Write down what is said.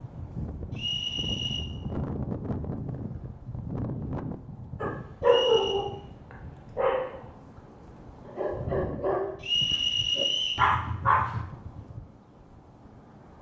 (no speech)